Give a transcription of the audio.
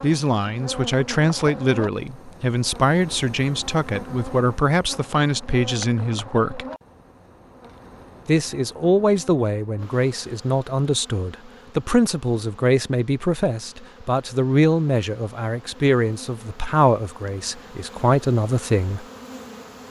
These lines, which I translate literally, have inspired Sir James Tuckett with what are perhaps the finest pages in his work. This is always the way when grace is not understood. The principles of grace may be professed, but the real measure of our experience of the power of grace is quite another thing.